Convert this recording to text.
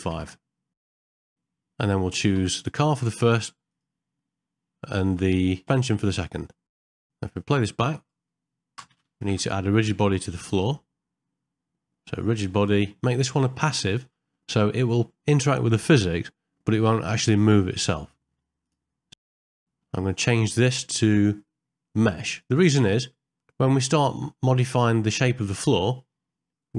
5. And then we'll choose the car for the first and the suspension for the second. If we play this back, we need to add a rigid body to the floor. So rigid body, make this one a passive, so it will interact with the physics, but it won't actually move itself. I'm going to change this to mesh. The reason is, when we start modifying the shape of the floor,